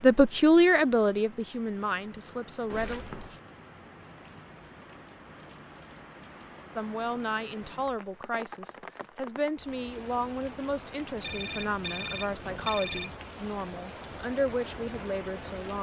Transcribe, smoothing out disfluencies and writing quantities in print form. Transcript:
The peculiar ability of the human mind to slip so readily some well-nigh intolerable crisis has been to me long one of the most interesting phenomena of our psychology, the normal, under which we had labored so long.